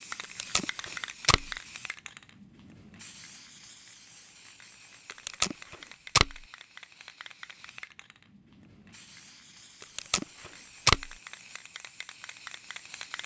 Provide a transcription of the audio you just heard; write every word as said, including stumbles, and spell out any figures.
(no speech)